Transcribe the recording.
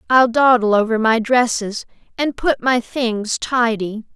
I'll dawdle over my dresses and put my things tidy.